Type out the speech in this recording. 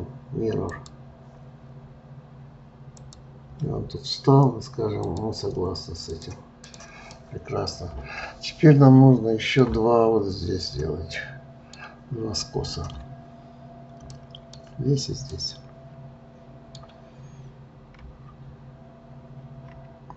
mirror. И он тут встал и, скажем, мы согласны с этим. Прекрасно. Теперь нам нужно еще два вот здесь сделать. Два скоса. Здесь и здесь.